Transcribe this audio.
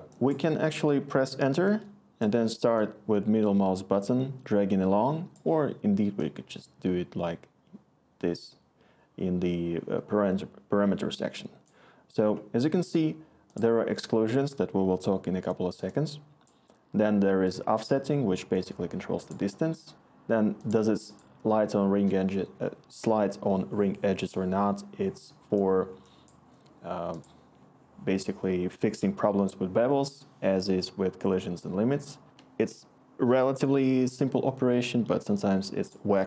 We can actually press enter and then start with middle mouse button, dragging along, or indeed we could just do it like this in the parameter section. So as you can see, there are exclusions that we will talk in a couple of seconds. Then there is offsetting, which basically controls the distance. Then does it slide on ring edges or not? It's for basically fixing problems with bevels, as is with collisions and limits. It's a relatively simple operation, but sometimes it's wacky.